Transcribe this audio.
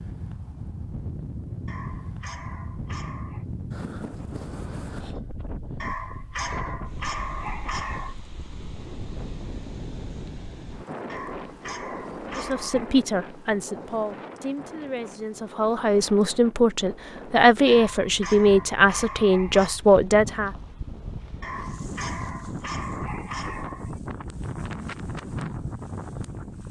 Of St. Peter and St. Paul. It seemed to the residents of Hull House most important that every effort should be made to ascertain just what did happen.